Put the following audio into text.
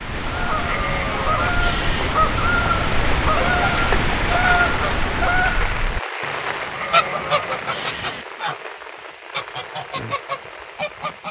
(no speech)